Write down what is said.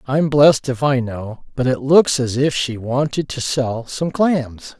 I'm blessed if I know, but it looks as if she wanted to sell some clams.